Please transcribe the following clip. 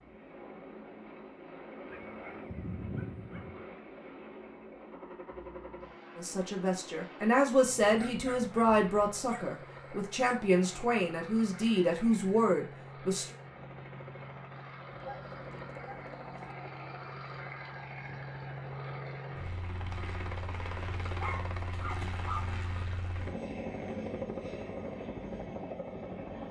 Such a vesture. And as was said, he to his bride brought succor, with champions twain, at whose deed, at whose word, was...